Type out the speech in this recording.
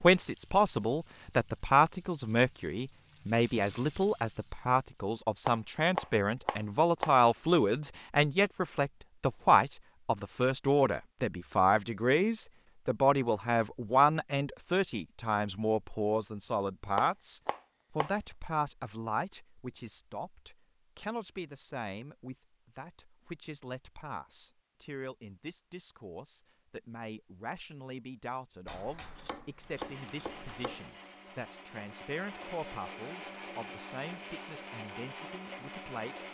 whence it's possible that the particles of mercury may be as little as the particles of some transparent and volatile fluids, and yet reflect the white of the first order. There'd be 5 degrees. The body will have 1 and 30 times more pores than solid parts. For that part of light which is stopped cannot be the same with that which is let pass. Material in this discourse that may rationally be doubted of, excepting this position, that transparent corpuscles of the same thickness and density with a plate